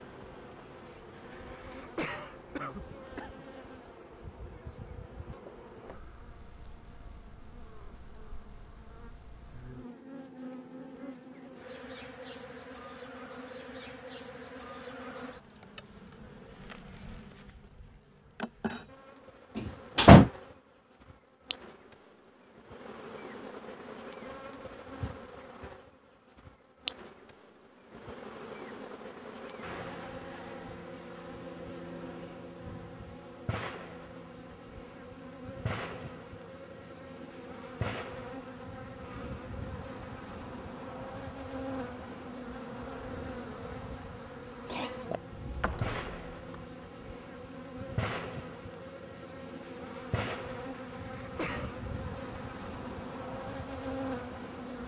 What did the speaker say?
(no speech)